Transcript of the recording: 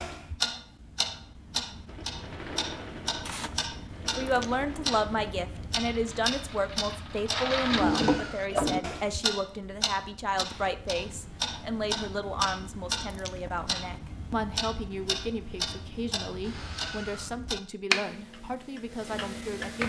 For you have learned to love my gift, and it has done its work most faithfully and well, the fairy said, as she looked into the happy child's bright face and laid her little arms most tenderly about her neck. I'm helping you with guinea pigs occasionally when there's something to be learned, partly because I don't feel like guinea